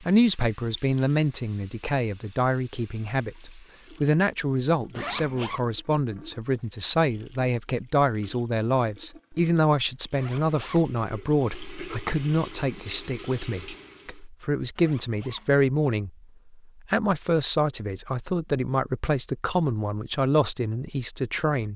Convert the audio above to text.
A newspaper has been lamenting the decay of the diary-keeping habit, with the natural result that several correspondents have written to say that they have kept diaries all their lives. Even though I should spend another fortnight abroad, I could not take this stick with me, for it was given to me this very morning. At my first sight of it, I thought that it might replace the common one which I lost in an Easter train.